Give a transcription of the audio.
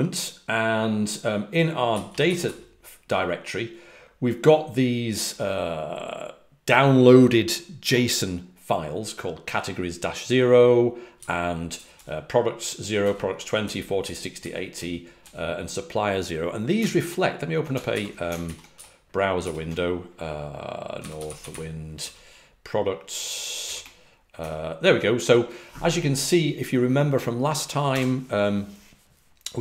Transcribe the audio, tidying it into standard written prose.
And in our data directory, we've got these downloaded JSON files called categories-0 and products 0, products 20, 40, 60, 80, and supplier 0. And these reflect, let me open up a browser window, Northwind products. There we go. So as you can see, if you remember from last time,